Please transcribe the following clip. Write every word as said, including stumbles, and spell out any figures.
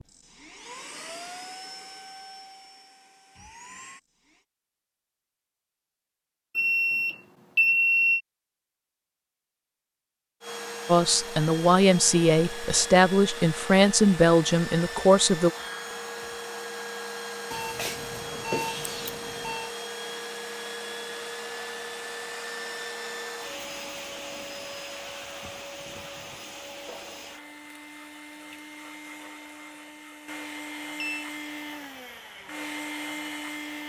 and the Y M C A, established in France and Belgium in the course of the